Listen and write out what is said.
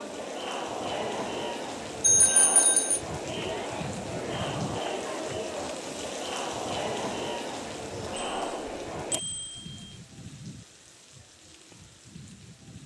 (no speech)